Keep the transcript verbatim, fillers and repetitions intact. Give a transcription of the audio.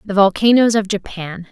The volcanoes of Japan.